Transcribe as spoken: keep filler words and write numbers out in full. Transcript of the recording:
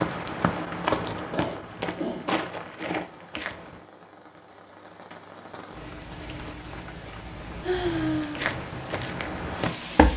(no speech)